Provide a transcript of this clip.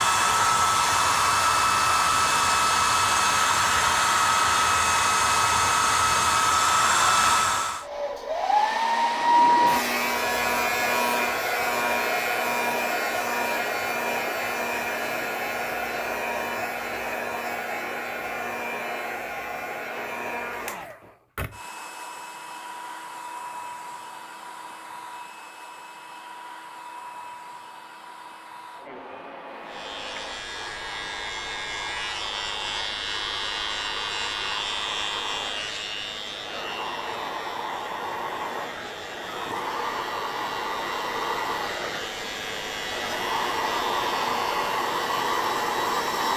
(no speech)